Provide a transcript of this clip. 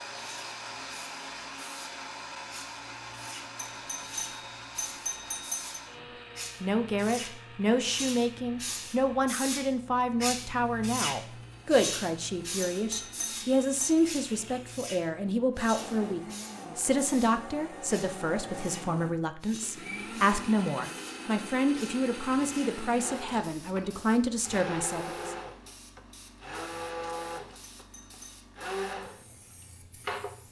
No garret, no shoemaking, no 105 North Tower now. Good, cried she, furious. He has assumed his respectful air, and he will pout for a week. Citizen Doctor, said the first with his former reluctance, ask no more. My friend, if you were to promise me the price of heaven, I would decline to disturb my subjects.